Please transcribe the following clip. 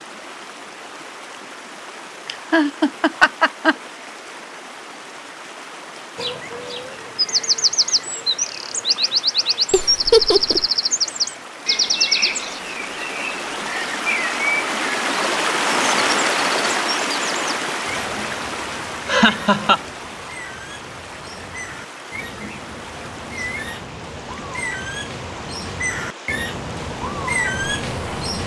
(no speech)